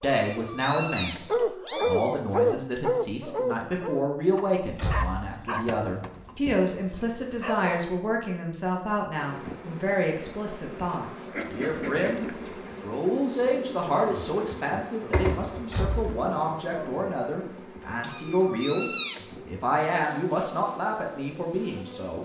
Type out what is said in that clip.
Day was now advanced. All the noises that had ceased the night before reawakened one after the other. Tito's implicit desires were working themselves out now in very explicit thoughts. Dear friend, for old age the heart is so expansive that it must encircle one object or another, fancied or real. If I am, you must not laugh at me for being so.